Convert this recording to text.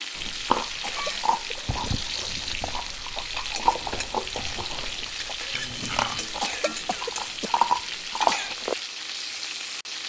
(no speech)